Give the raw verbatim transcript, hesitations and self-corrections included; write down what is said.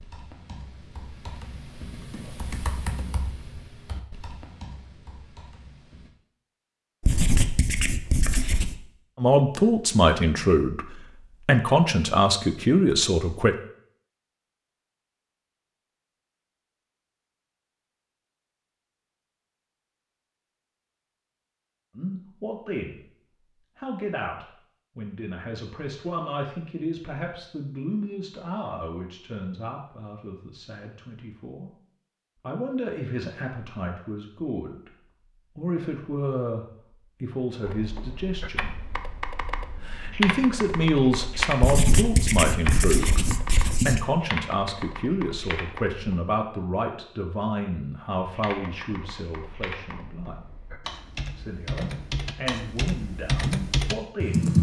Odd thoughts might intrude, and conscience ask a curious sort of question. What then? How get out? When dinner has oppressed one, I think it is perhaps the gloomiest hour which turns up out of the sad twenty-four. I wonder if his appetite was good, or if it were, if also his digestion. He thinks at meals some odd thoughts might intrude, and conscience ask a curious sort of question about the right divine, how far we should sell flesh and blood. Said the other, and when done, what then?